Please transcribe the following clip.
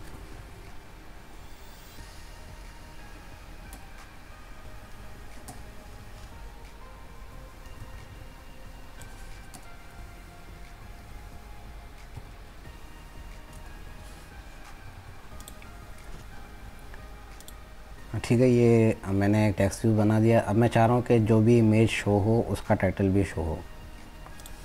ठीक है, ये मैंने एक टेक्स्ट व्यू बना दिया। अब मैं चाह रहा हूँ कि जो भी इमेज शो हो उसका टाइटल भी शो हो।